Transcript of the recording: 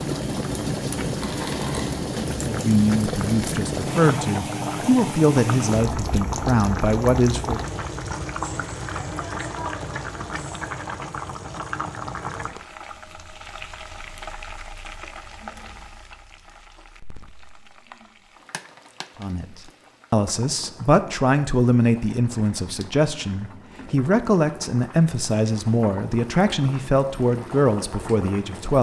Like you knew the youth just referred to, you will feel that his life has been crowned by what is for on it. But trying to eliminate the influence of suggestion, he recollects and emphasizes more the attraction he felt toward girls before the age of 12.